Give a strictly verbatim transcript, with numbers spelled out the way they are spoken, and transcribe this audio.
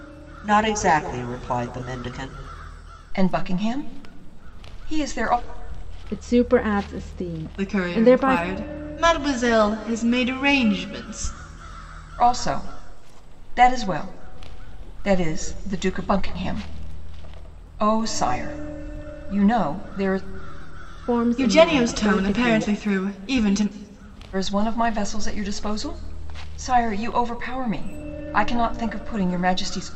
"Not exactly," replied the mendicant. "And Buckingham? He is there all—" It super adds esteem. The courier and thereby inquired. "Mademoiselle has made arrangements." "Also. That is well. That is, the Duke of Buckingham. Oh, sire, you know, there is..." Forms Eugenio's tone apparently threw, even to... "There is one of my vessels at your disposal? Sire, you overpower me. I cannot think of putting your Majesty's